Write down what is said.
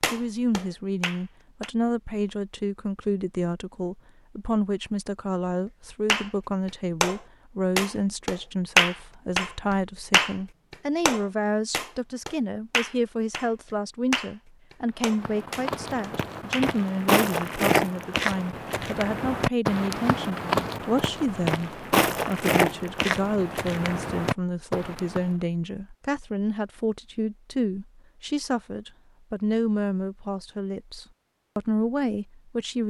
He resumed his reading, but another page or two concluded the article, upon which Mr. Carlyle threw the book on the table, rose and stretched himself, as if tired of sitting. A neighbour of ours, Dr. Skinner, was here for his health last winter, and came away quite stout. A gentleman and lady were passing at the time, but I had not paid any attention to them. Was she then? Uttered Richard, beguiled for an instant from the thought of his own danger. Catherine had fortitude too. She suffered, but no murmur passed her lips. Gotten her away, would she